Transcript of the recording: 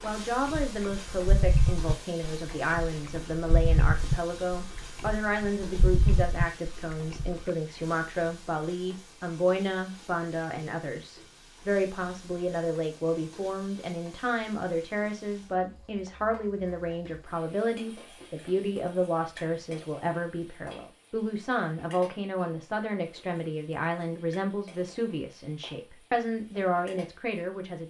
While Java is the most prolific in volcanoes of the islands of the Malayan archipelago, other islands of the group possess active cones, including Sumatra, Bali, Amboina, Banda, and others. Very possibly another lake will be formed, and in time other terraces, but it is hardly within the range of probability the beauty of the lost terraces will ever be paralleled. Bulusan, a volcano on the southern extremity of the island, resembles Vesuvius in shape. At present, there are in its crater, which has a